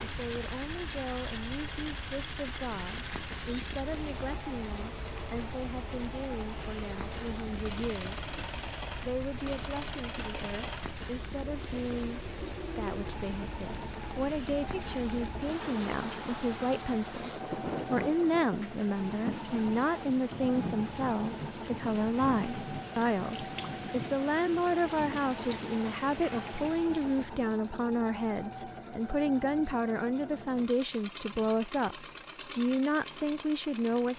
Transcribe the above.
They would only go and use these gifts of God instead of neglecting them as they have been doing for now 300 years. They would be a blessing to the earth instead of doing that which they have said. What a gay picture he is painting now with his light pencil. For in them, remember, and not in the things themselves, the color lies. Child, if the landlord of our house was in the habit of pulling the roof down upon our heads and putting gunpowder under the foundations to blow us up, do you not think we should know what